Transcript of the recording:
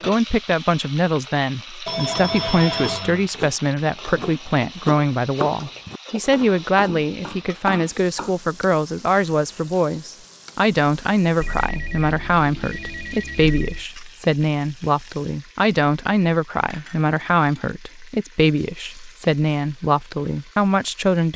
Go and pick that bunch of nettles then." And Stuffy pointed to a sturdy specimen of that prickly plant growing by the wall. He said he would gladly if he could find as good a school for girls as ours was for boys. "I don't. I never cry, no matter how I'm hurt. It's babyish," said Nan, loftily. "I don't. I never cry, no matter how I'm hurt. It's babyish," said Nan, loftily. "How much children